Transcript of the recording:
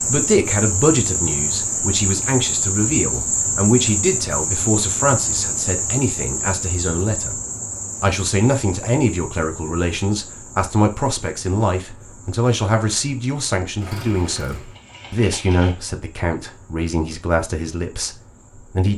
But Dick had a budget of news which he was anxious to reveal, and which he did tell before Sir Francis had said anything as to his own letter. I shall say nothing to any of your clerical relations as to my prospects in life until I shall have received your sanction for doing so. This, you know, said the Count, raising his glass to his lips, and he